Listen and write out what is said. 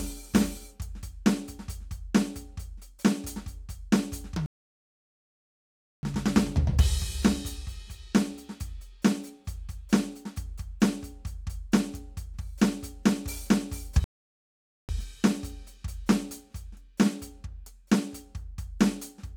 (no speech)